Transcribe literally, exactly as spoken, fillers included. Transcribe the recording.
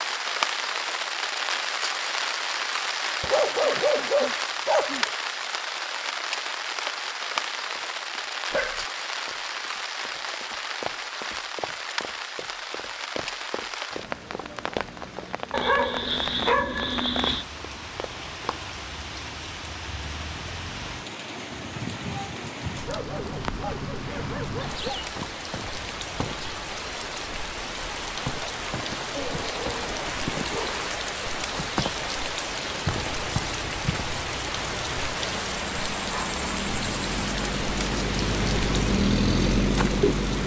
(no speech)